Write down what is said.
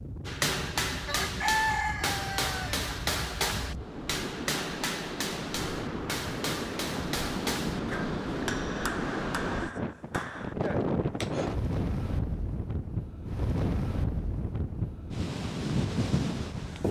(no speech)